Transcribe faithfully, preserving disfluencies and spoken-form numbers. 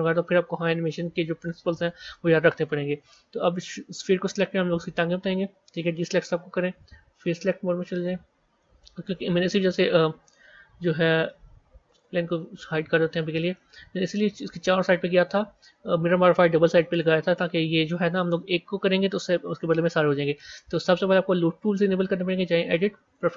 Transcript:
तो फिर आपको हाँ एनिमेशन के जो प्रिंसिपल्स हैं वो याद रखने पड़ेंगे। तो अब स्फीयर को सिलेक्ट करें, हम लोग उसकी टांगे बताएंगे। ठीक है जी, सिलेक्ट आपको करें, फिर सिलेक्ट मोड में चल जाएं, क्योंकि मैंने सिर्फ जैसे जो है प्लेन को हाइड कर देते हैं अभी के लिए, इसलिए इसकी चार साइड पे किया था, मिरर मॉडिफायर डबल साइड पे लगाया था, ताकि ये जो है ना हम लोग एक को करेंगे तो उससे उसके बदले में सारे हो जाएंगे। तो सबसे पहले आपको लूप टूल से इनेबल करने पड़ेंगे, चाहे एडिट